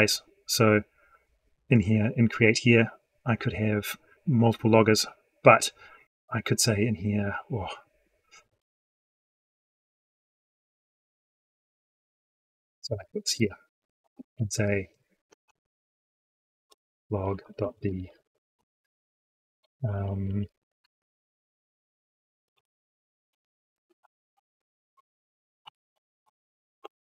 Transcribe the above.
So in here, in create here, I could have multiple loggers, but I could say in here, so I put this here and say log.d.